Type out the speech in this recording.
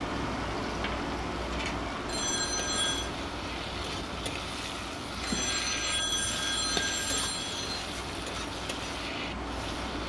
(no speech)